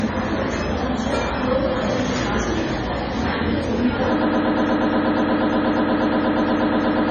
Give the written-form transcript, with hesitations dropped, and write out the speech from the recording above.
(no speech)